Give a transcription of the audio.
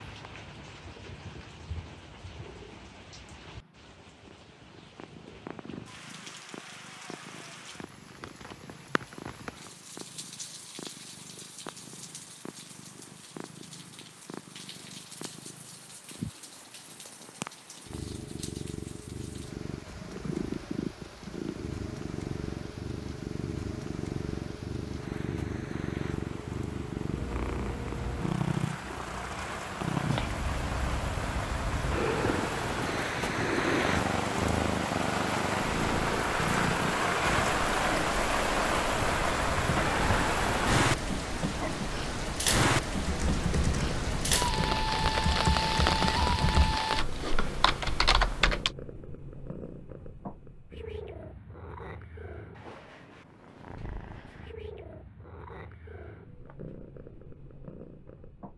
(no speech)